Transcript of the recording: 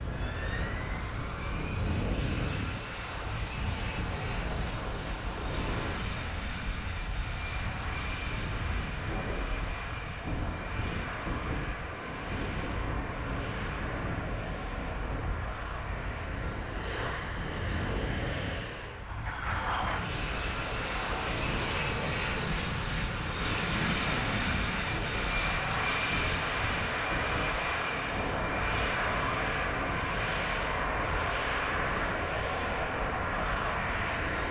(no speech)